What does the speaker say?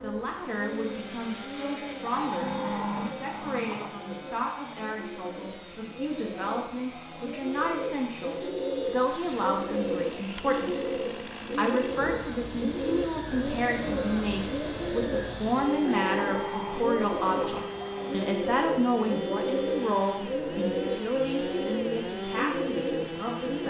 The latter would become still stronger and be separated from the thought of Aristotle a few developments which are not essential, though he allows them great importance. I refer to the continual comparison he makes with the form and matter of corporeal objects, and as that of knowing what is the role, the utility, and the efficacy of the